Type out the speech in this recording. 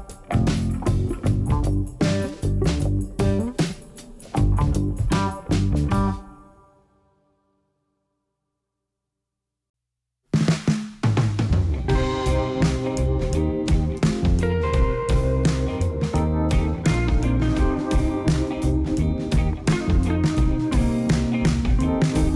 (no speech)